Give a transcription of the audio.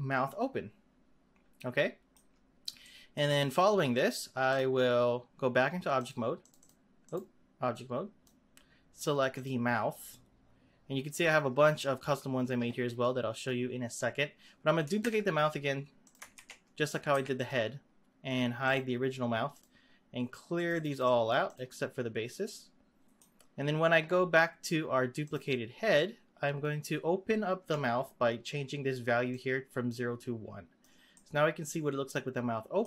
mouth open. Okay. And then following this, I will go back into object mode. Select the mouth. And you can see I have a bunch of custom ones I made here as well that I'll show you in a second. But I'm going to duplicate the mouth again, just like how I did the head, and hide the original mouth and clear these all out except for the bases. And then when I go back to our duplicated head, I'm going to open up the mouth by changing this value here from 0 to 1. So now I can see what it looks like with the mouth open.